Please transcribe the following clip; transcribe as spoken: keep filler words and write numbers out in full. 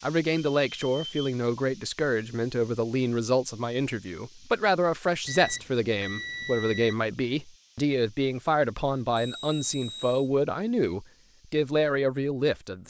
I regained the lakeshore, feeling no great discouragement over the lean results of my interview, but rather a fresh zest for the game, whatever the game might be. The idea of being fired upon by an unseen foe would, I knew, give Larry a real lift of